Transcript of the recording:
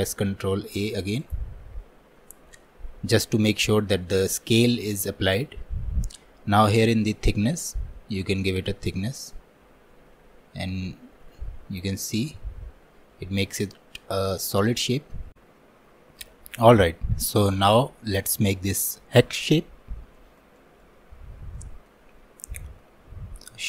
press Ctrl A again, just to make sure that the scale is applied. Now here in the thickness, you can give it a thickness, and you can see it makes it a solid shape. Alright, so now let's make this hex shape.